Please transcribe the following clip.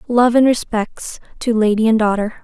Love and respects to Lady and daughter.